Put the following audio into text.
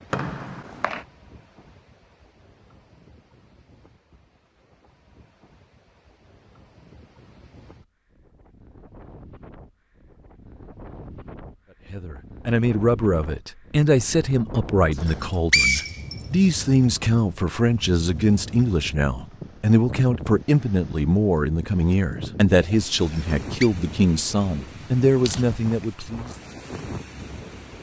Heather, and I made rubber of it, and I set him upright in the cauldron. These things count for French as against English now, and they will count for infinitely more in the coming years, and that his children had killed the king's son, and there was nothing that would please them.